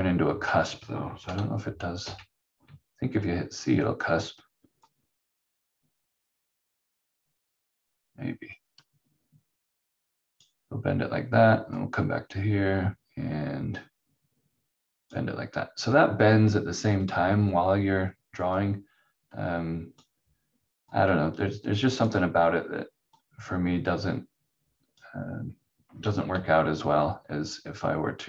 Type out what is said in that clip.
into a cusp though, so I don't know if it does. I think if you hit C, it'll cusp. Maybe. We'll bend it like that, and we'll come back to here and bend it like that. So that bends at the same time while you're drawing. I don't know, there's just something about it that for me doesn't work out as well as if I were to